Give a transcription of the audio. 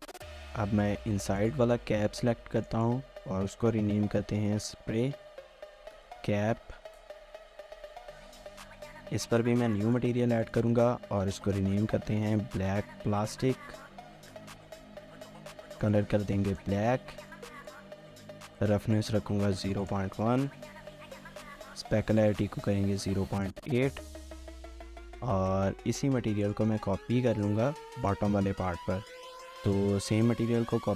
अब मैं इनसाइड वाला कैप सेलेक्ट करता हूँ और उसको रीनेम करते हैं स्प्रे कैप। इस पर भी मैं न्यू मटेरियल ऐड करूँगा और इसको रीनेम करते हैं ब्लैक प्लास्टिक। कलर कर देंगे ब्लैक, रफनेस रखूँगा 0.1, स्पेकुलैरिटी को करेंगे 0.8 और इसी मटेरियल को मैं कॉपी कर लूँगा बॉटम वाले पार्ट पर। तो सेम मटेरियल को